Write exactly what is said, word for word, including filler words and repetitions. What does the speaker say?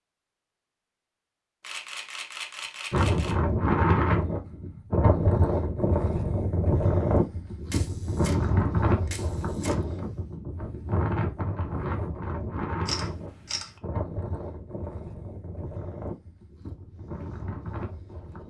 (no speech)